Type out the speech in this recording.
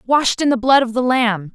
washed in the blood of the Lamb.